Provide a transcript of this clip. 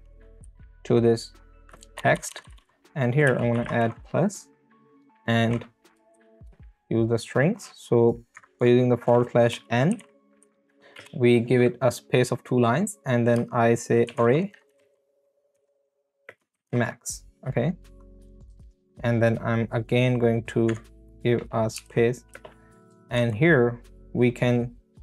to this text, and here I want to add plus and use the strings. So by using the /n, we give it a space of 2 lines, and then I say array max. Okay, and then I'm again going to give a space, and here we can